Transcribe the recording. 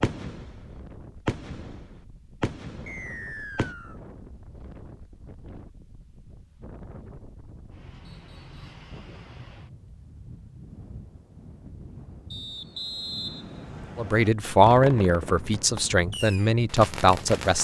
Celebrated far and near for feats of strength and many tough bouts at wrestling.